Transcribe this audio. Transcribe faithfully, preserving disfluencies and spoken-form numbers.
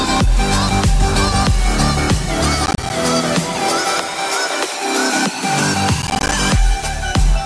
(no speech)